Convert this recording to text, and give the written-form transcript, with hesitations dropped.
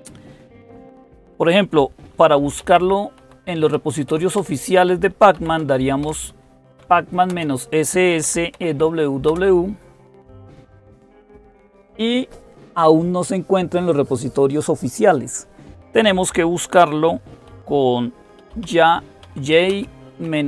Por ejemplo, para buscarlo en los repositorios oficiales de Pacman daríamos pacman-sseww y aún no se encuentra en los repositorios oficiales. Tenemos que buscarlo con